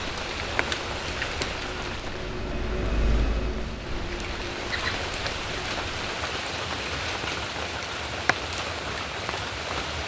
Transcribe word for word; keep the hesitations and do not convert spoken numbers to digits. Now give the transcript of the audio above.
(no speech)